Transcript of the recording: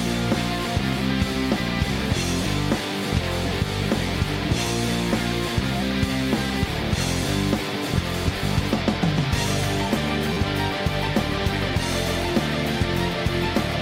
(no speech)